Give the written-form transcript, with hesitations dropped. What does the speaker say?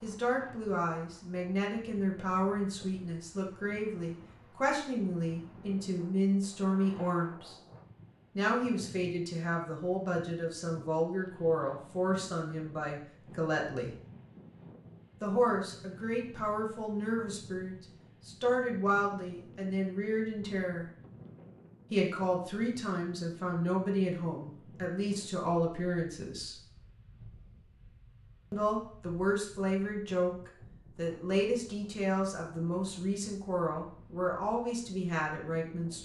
His dark blue eyes, magnetic in their power and sweetness, looked gravely, questioningly into Min's stormy orbs. Now he was fated to have the whole budget of some vulgar quarrel forced on him by Galletly. The horse, a great, powerful, nervous brute, started wildly and then reared in terror. He had called 3 times and found nobody at home, at least to all appearances. The worst flavored joke, the latest details of the most recent quarrel were always to be had at Reichman's